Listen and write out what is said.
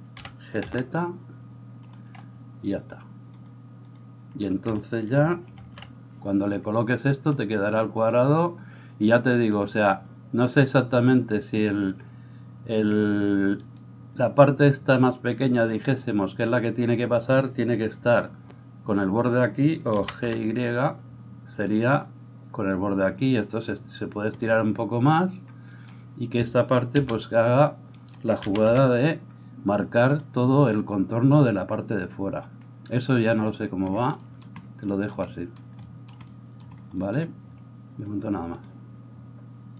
GZ y ya está. Y entonces ya cuando le coloques esto te quedará al cuadrado. Y ya te digo, o sea, no sé exactamente si la parte esta más pequeña, dijésemos que es la que tiene que pasar, tiene que estar con el borde aquí, o GY sería con el borde aquí. Esto se puede estirar un poco más y que esta parte pues haga la jugada de marcar todo el contorno de la parte de fuera. Eso ya no lo sé cómo va, te lo dejo así, ¿vale? De momento nada más.